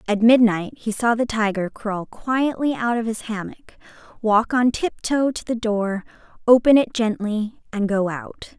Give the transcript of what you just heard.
At midnight, he saw the tiger crawl quietly out of his hammock, walk on tiptoe to the door, open it gently, and go out.